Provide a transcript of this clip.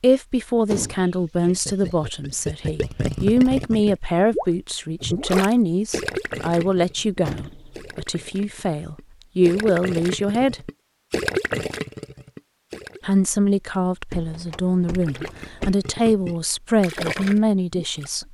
"If before this candle burns to the bottom," said he, "you make me a pair of boots reaching to my knees, I will let you go. But if you fail, you will lose your head." Handsomely carved pillars adorned the room, and a table was spread with many dishes.